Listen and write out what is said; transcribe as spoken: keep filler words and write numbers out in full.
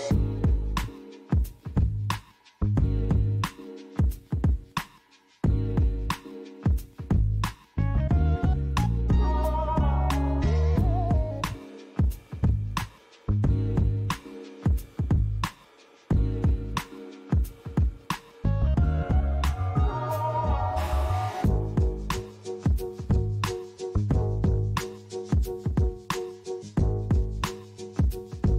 (no speech)